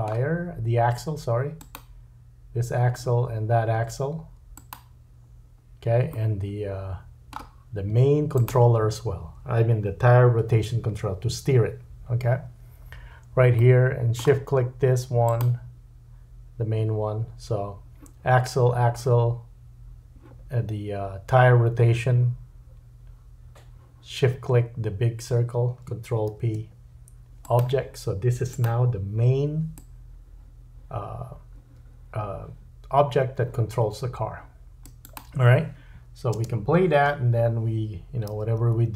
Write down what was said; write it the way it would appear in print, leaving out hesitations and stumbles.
higher, the axle, sorry, this axle and that axle, okay, and the main controller as well. I mean the tire rotation control to steer it, okay, right here, and shift click this one, the main one. So axle, the tire rotation, shift click the big circle, control P, object. So this is now the main object that controls the car. All right, so we can play that, and then we, whatever we